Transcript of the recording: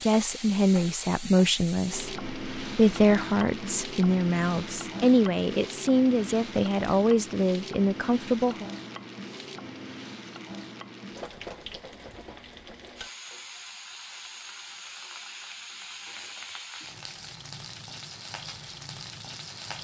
Jess and Henry sat motionless, with their hearts in their mouths. Anyway, it seemed as if they had always lived in the comfortable home.